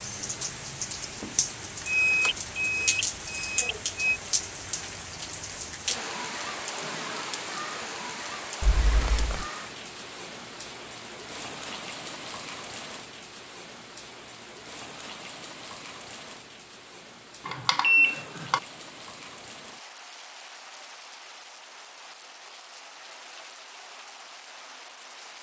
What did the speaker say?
(no speech)